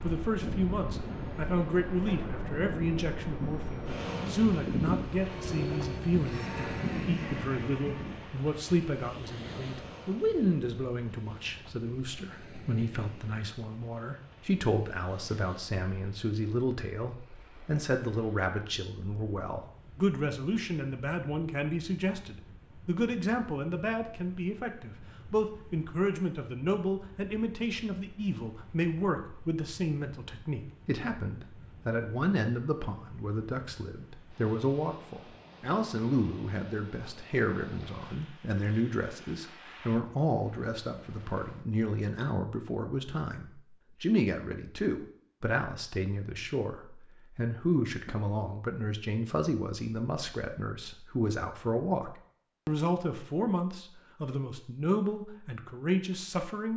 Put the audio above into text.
For the first few months, I found great relief after every injection of morphine. Soon I could not get the same easy feeling after eat but very little, and what sleep I got was indifferent. "The wind is blowing too much," said the rooster, when he felt the nice warm water. She told Alice about Sammie and Susie Littletail, and said the little rabbit children were well. Good resolution and the bad one can be suggested. The good example and the bad can be effective. Both encouragement of the noble and imitation of the evil may work with the same mental technique. It happened that at one end of the pond where the ducks lived, there was a waterfall. Alice and Lulu had their best hair ribbons on and their new dresses, and were all dressed up for the party nearly an hour before it was time. Jimmy got ready too, but Alice stayed near the shore, and who should come along but Nurse Jane Fuzzy Wuzzy, the muskrat nurse, who was out for a walk. The result of 4 months of the most noble and courageous suffering